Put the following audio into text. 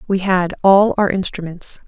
We had all our instruments,